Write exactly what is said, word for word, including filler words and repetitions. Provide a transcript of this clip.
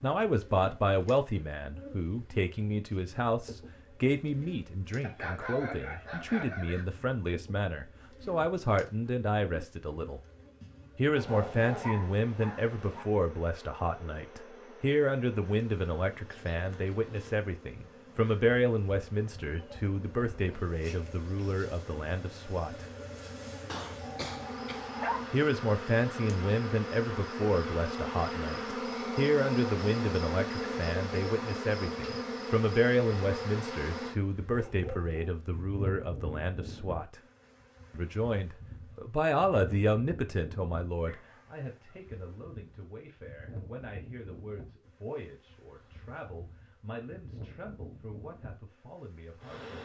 Now I was bought by a wealthy man, who, taking me to his house, gave me meat and drink and clothing, and treated me in the friendliest manner. So I was heartened, and I rested a little. Here is more fancy and whim than ever before blessed a hot night. Here, under the wind of an electric fan, they witness everything, from a burial in Westminster to the birthday parade of the ruler of the land of Swat. Here is more fancy and whim than ever before blessed a hot night. Here, under the wind of an electric fan, they witness everything, from a burial in Westminster to the birthday parade of the ruler of the land of Swat. Rejoined, By Allah the Omnipotent, O my lord, I have taken a loathing to wayfare, and when I hear the words voyage or travel, my limbs tremble for what hath befallen me of hardship.